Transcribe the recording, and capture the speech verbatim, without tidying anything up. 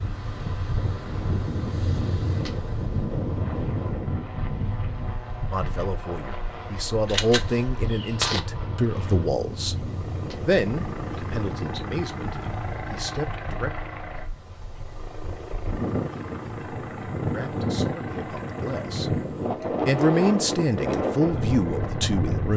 Mod fell for you. He saw the whole thing in an instant clear of the walls. Then, to Pendleton's amazement, he stepped directly rapped smartly upon the glass, and remained standing in full view of the two in the room.